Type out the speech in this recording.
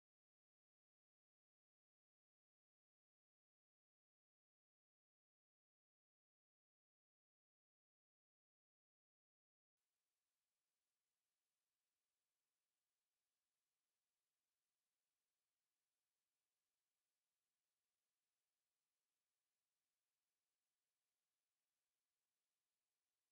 (no speech)